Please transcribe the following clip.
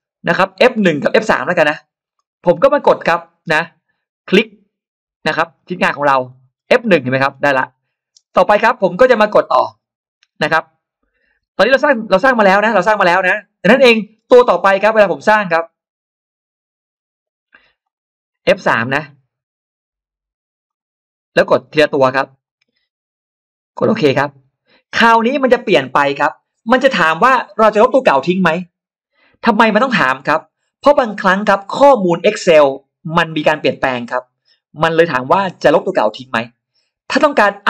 นะครับ F1 กับ F3 แล้วกันนะผมก็มากดครับนะคลิกนะครับชิ้นงานของเรา F1 เห็นไหมครับได้ละต่อไปครับผมก็จะมากดต่อนะครับตอนนี้เราสร้างมาแล้วนะดังนั้นเองตัวต่อไปครับเวลาผมสร้างครับ F3 นะแล้วกดทีละตัวครับกดโอเคครับคราวนี้มันจะเปลี่ยนไปครับมันจะถามว่าเราจะลบตัวเก่าทิ้งไหมทำไมมันต้องถามครับเพราะบางครั้งครับข้อมูล Excel มันมีการเปลี่ยนแปลงครับมันเลยถามว่าจะลบตัวเก่าทิ้งไหมถ้าต้องการ